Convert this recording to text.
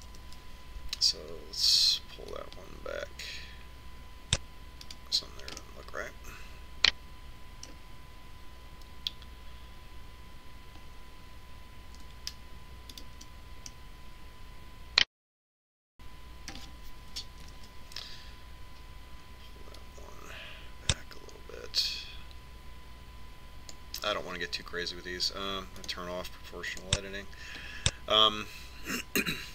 So let's pull that one back. Something there doesn't look right. I don't want to get too crazy with these. I turn off proportional editing.